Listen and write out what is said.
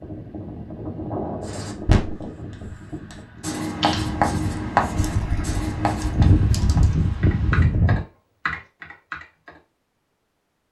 (no speech)